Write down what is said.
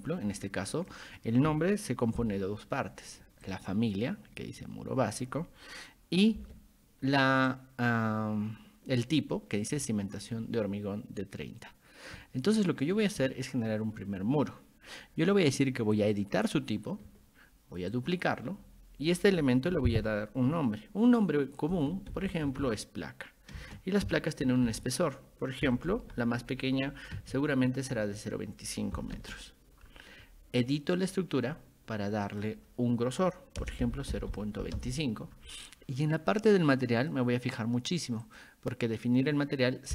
En este caso, el nombre se compone de dos partes. La familia, que dice muro básico, y el tipo, que dice cimentación de hormigón de 30. Entonces lo que yo voy a hacer es generar un primer muro. Yo le voy a decir que voy a editar su tipo, voy a duplicarlo, y este elemento le voy a dar un nombre. Un nombre común, por ejemplo, es placa. Y las placas tienen un espesor. Por ejemplo, la más pequeña seguramente será de 0,25 metros. Edito la estructura para darle un grosor, por ejemplo 0,25. Y en la parte del material me voy a fijar muchísimo, porque definir el material